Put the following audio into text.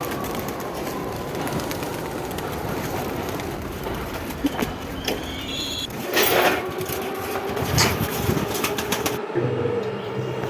(no speech)